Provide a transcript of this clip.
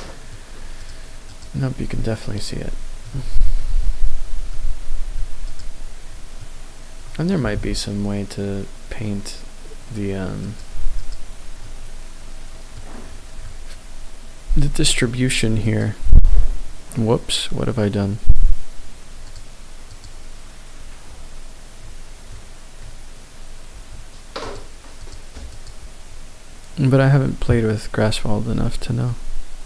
Nope, you can definitely see it. And there might be some way to paint the distribution here. Whoops, what have I done? But I haven't played with Graswald enough to know.